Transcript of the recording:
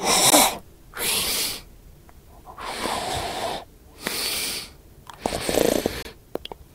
(no speech)